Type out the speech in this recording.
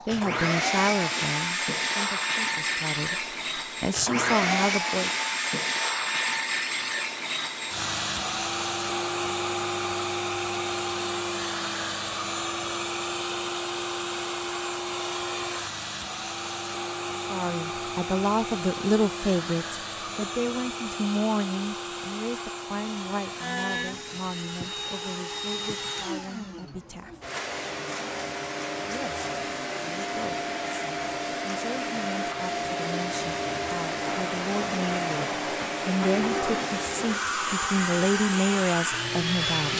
There had been a shower of rain, and the street was flooded. As she saw how the boy sorry at the loss of their little favorites, but they went into mourning and raised a fine white marble monument over his favorite solemn epitaph. Yes, there you go, he said. And so he went up to the mansion house where the Lord Mayor lived, and there he took his seat between the Lady Mayoress and her daughter.